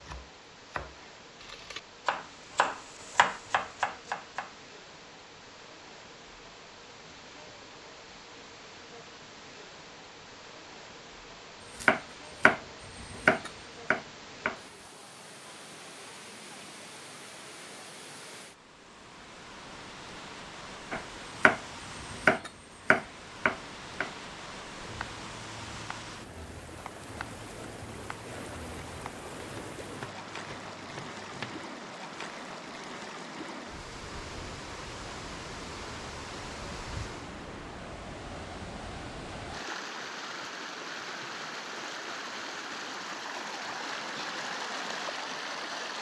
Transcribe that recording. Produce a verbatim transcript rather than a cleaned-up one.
(no speech)